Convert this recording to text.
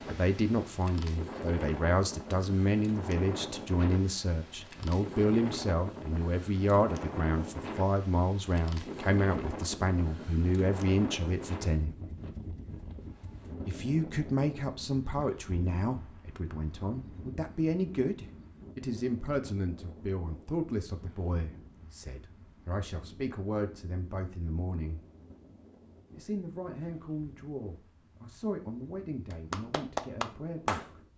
But they did not find any, though they roused a dozen men in the village to join in the search, and old Bill himself, who knew every yard of the ground for 5 miles round, came out with the spaniel, who knew every inch of it for 10. "If you could make up some poetry now," Edred went on, "would that be any good?" "It is impertinent of Bill and thoughtless of the boy," he said, "but I shall speak a word to them both in the morning. It's in the right-hand corner drawer. I saw it on the wedding day when I went to get her prayer book."